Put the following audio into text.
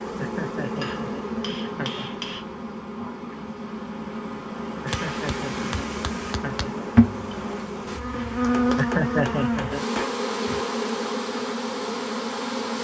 (no speech)